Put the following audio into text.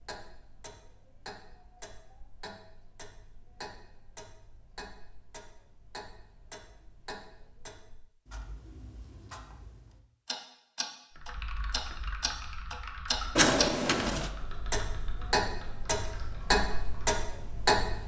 (no speech)